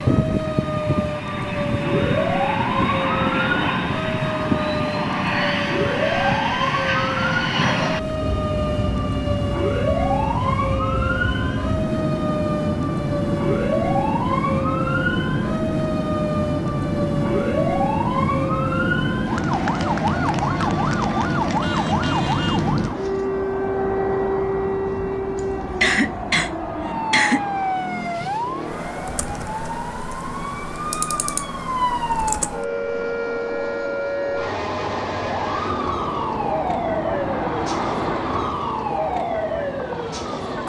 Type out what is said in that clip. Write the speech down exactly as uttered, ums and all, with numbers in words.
(no speech)